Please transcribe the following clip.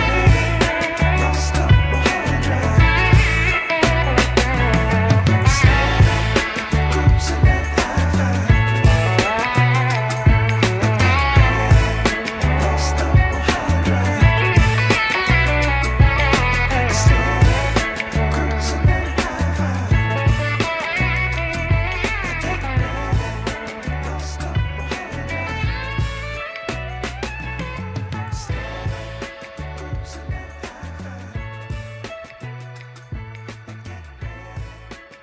(no speech)